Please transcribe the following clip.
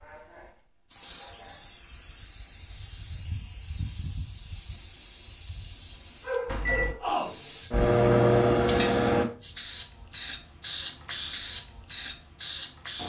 (no speech)